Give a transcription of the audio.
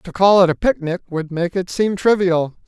To call it a picnic would make it seem trivial.